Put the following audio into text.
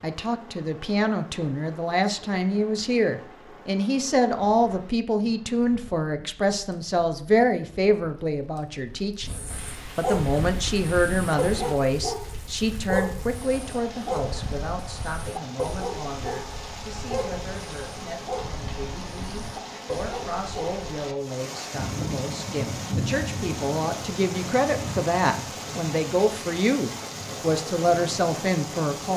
I talked to the piano tuner the last time he was here, and he said all the people he tuned for expressed themselves very favorably about your teaching. But the moment she heard her mother's voice, she turned quickly toward the house without stopping a moment longer to see whether her pet and baby or cross old yellow legs got the most dim. The church people ought to give you credit for that when they go for you, was to let herself in for a call.